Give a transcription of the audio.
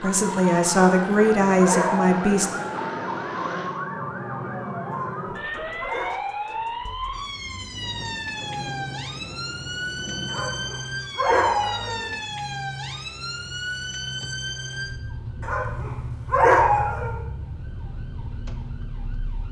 Presently I saw the great eyes of my beast